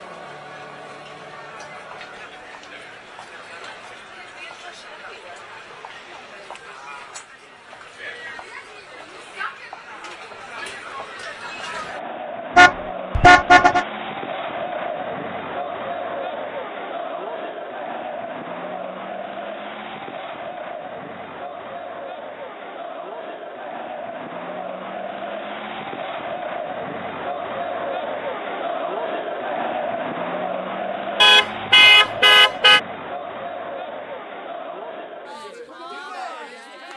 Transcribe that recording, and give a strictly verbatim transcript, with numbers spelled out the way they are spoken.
(no speech)